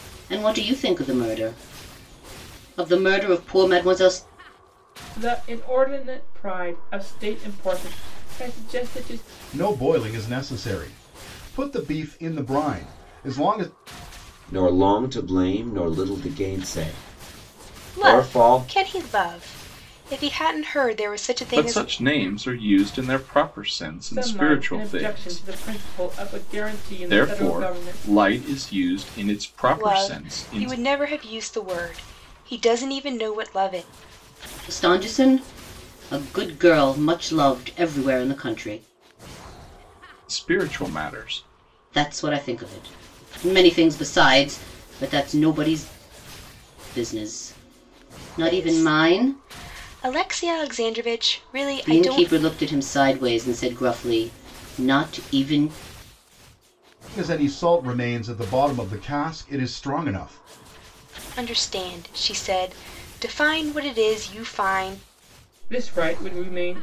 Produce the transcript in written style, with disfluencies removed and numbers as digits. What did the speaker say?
And what do you think of the murder? Of the murder of poor Mademoiselle... The inordinate pride of state importance has suggested to... No boiling is necessary. Put the beef in the brine, as long as... Nor long to blame, nor little to gainsay. Love, fall... can he love? If he hadn't heard there was such a thing as... But such names are used in their proper sense in spiritual things. To the principle of a guarantee in the federal government. Light is used in its proper sense. He would never have used the word. He doesn't even know what love is. Stangerson, a good girl, much loved everywhere in the country. Spiritual matters. That's what I think of it. And many things besides, but that's nobody's business. Not even mine. Alexei Alexandrovich, really, the innkeeper looked at him sideways and said gruffly, not even... As any salt remains at the bottom of the cask, it is strong enough. Understand, she said. Define what it is you find. This right would remain